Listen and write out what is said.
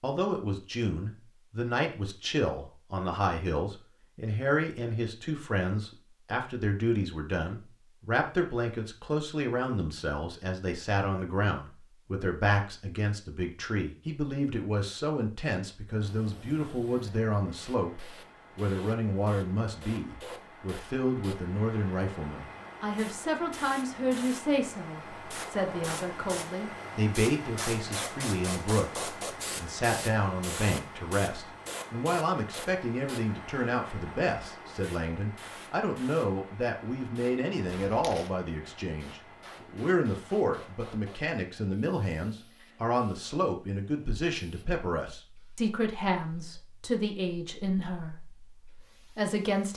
Although it was June, the night was chill on the high hills, and Harry and his two friends, after their duties were done, wrapped their blankets closely around themselves as they sat on the ground, with their backs against a big tree. He believed it was so intense because those beautiful woods there on the slope, where the running water must be, were filled with the Northern riflemen. "I have several times heard you say so," said the other coldly. They bathed their faces freely in the brook and sat down on the bank to rest. "And while I'm expecting everything to turn out for the best," said Langdon, "I don't know that we've made anything at all by the exchange. We're in the fort, but the mechanics and the mill hands are on the slope in a good position to pepper us." Secret hands to the age in her. As against